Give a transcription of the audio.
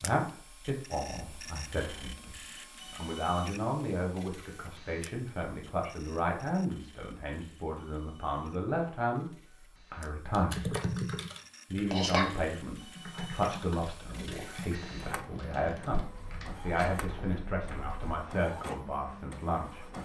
And with Algernon, the over-whiskered crustacean firmly clutched in the right hand, and Stonehenge supported in the palm of the left hand, I retired. Leaving it on the pavement, I clutched the lobster and walked hastily back the way I had come. See, I had just finished dressing after my third cold bath since lunch.